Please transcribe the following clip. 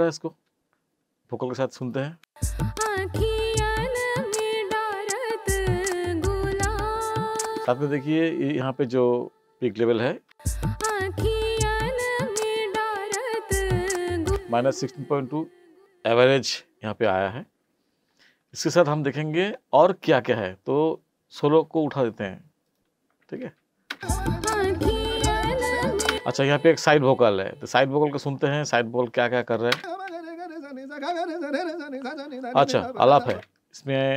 इसको वोकल के साथ सुनते हैं। साथ में देखिए यहाँ पे जो पीक लेवल है -16.2 एवरेज यहाँ पे आया है। इसके साथ हम देखेंगे और क्या क्या है, तो सोलो को उठा देते हैं, ठीक है। अच्छा, यहाँ पे एक साइड वोकल है, तो साइड वोकल को सुनते हैं, साइड वोकल क्या क्या कर रहे हैं। अच्छा, आलाप है, इसमें